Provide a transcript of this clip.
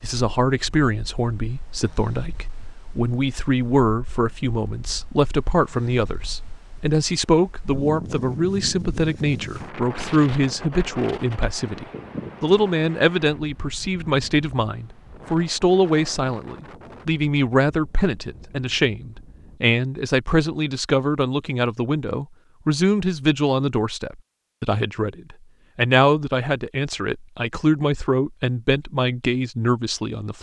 "This is a hard experience, Hornby," said Thorndyke, when we three were, for a few moments, left apart from the others. And as he spoke, the warmth of a really sympathetic nature broke through his habitual impassivity. The little man evidently perceived my state of mind, for he stole away silently, leaving me rather penitent and ashamed, and, as I presently discovered on looking out of the window, resumed his vigil on the doorstep that I had dreaded. And now that I had to answer it, I cleared my throat and bent my gaze nervously on the